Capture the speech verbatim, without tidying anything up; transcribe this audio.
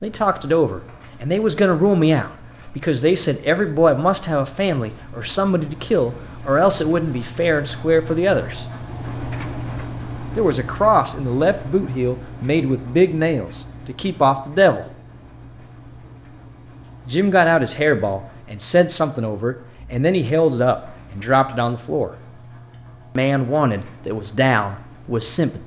They talked it over, and they was going to rule me out, because they said every boy must have a family or somebody to kill, or else it wouldn't be fair and square for the others. There was a cross in the left boot heel made with big nails to keep off the devil. Jim got out his hairball and said something over it, and then he held it up and dropped it on the floor. The man wanted that was down was sympathy.